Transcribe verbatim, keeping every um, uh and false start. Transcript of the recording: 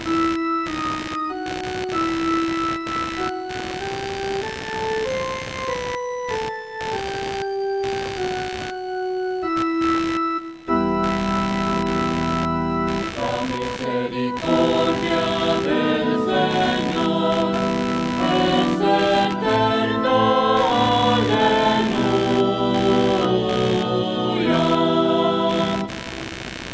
(no speech)